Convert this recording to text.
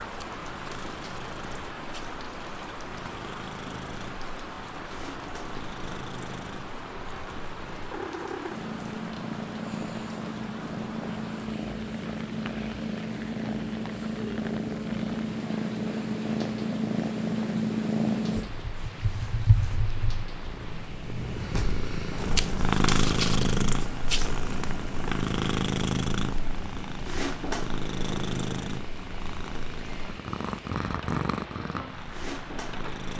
(no speech)